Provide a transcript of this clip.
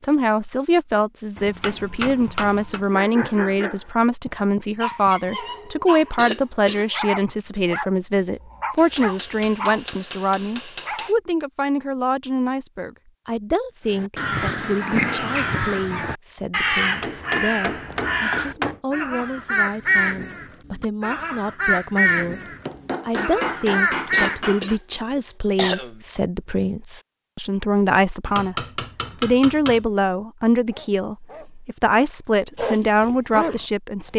Somehow, Sylvia felt as if this repeated promise of reminding Kinraid of his promise to come and see her father took away part of the pleasure she had anticipated from his visit. Fortune is a strange wench, Mr. Rodney. Who would think of finding her lodged in an iceberg? I don't think that will be child's play, said the prince. There, she's my old woman's right hand, but I must not break my word. I don't think that will be child's play, said the prince. Throwing the ice upon us. The danger lay below, under the keel. If the ice split, then down would drop the ship and stay